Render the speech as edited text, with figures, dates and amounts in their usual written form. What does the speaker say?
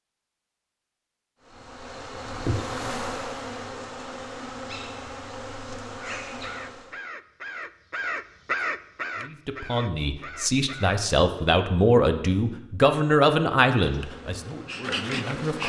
Upon thee, seest thyself without more ado governor of an island, as though it were a mere matter of